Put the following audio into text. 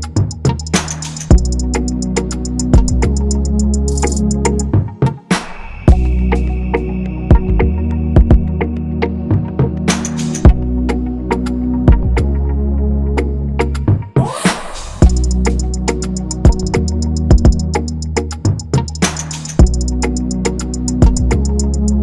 (no speech)